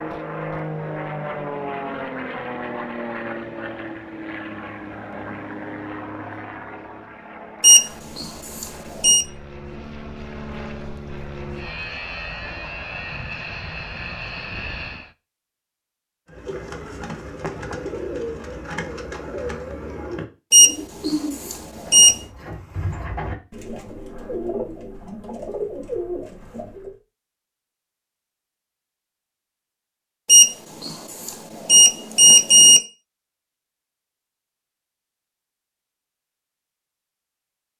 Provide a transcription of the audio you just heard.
(no speech)